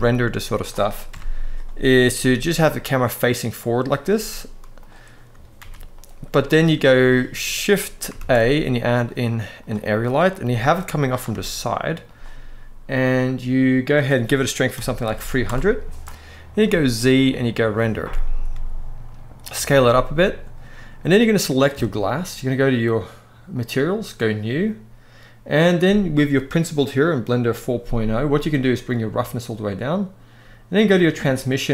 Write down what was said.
render this sort of stuff is to just have the camera facing forward like this. But then you go Shift A and you add in an area light and you have it coming up from the side. And you go ahead and give it a strength of something like 300. Then you go Z and you go rendered. Scale it up a bit. And then you're going to select your glass. You're going to go to your materials, go new. And then with your principled here in Blender 4.0, what you can do is bring your roughness all the way down. And then go to your transmission